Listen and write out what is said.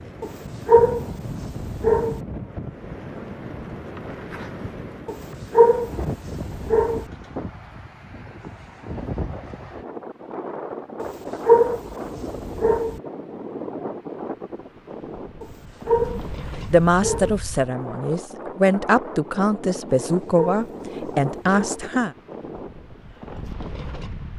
The master of ceremonies went up to Countess Bezúková and asked her